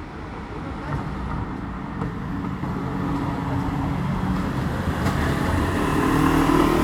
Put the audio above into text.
(no speech)